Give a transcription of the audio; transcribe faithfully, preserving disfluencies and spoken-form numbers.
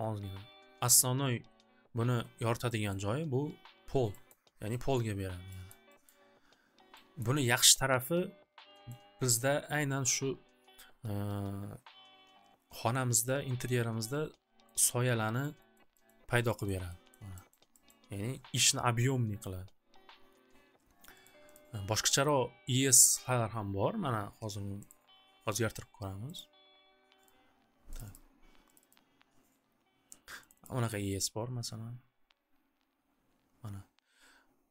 Ozgina. Основной buni yoritadigan joyi bu pol, ya'ni polga beradi. Buni yaxshi tarafi bizda aynan shu xonamizda, interyerimizda soyalarni paydo qilib beradi. Ya'ni ishni объемный qiladi. Boshqacharoq E S lar ham bor. Mana hozir o'zgartirib ko'ramiz. Bunaqa E S bor masalan. Mana.